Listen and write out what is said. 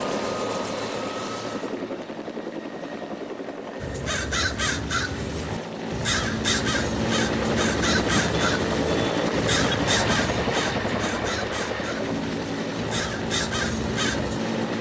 (no speech)